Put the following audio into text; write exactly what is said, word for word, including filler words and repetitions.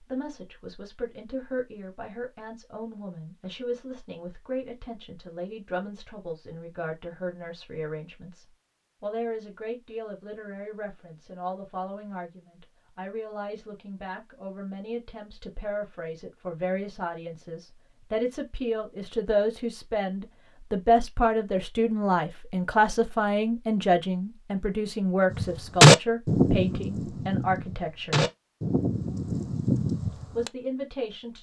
The message was whispered into her ear by her aunt's own woman, as she was listening with great attention to Lady Drummond's troubles in regard to her nursery arrangements. While there is a great deal of literary reference in all the following argument, I realize, looking back over many attempts to paraphrase it for various audiences, that its appeal is to those who spend the best part of their student life in classifying and judging and producing works of sculpture, painting, and architecture. Was the invitation to